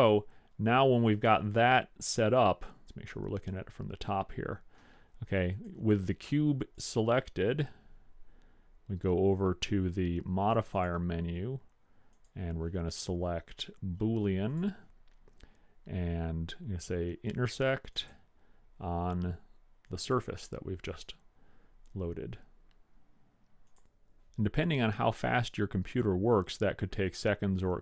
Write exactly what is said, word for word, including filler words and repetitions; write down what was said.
So now when we've got that set up, let's make sure we're looking at it from the top here. Okay, with the cube selected, we go over to the modifier menu and we're going to select Boolean and I'm going to say intersect on the surface that we've just loaded. And depending on how fast your computer works, that could take seconds or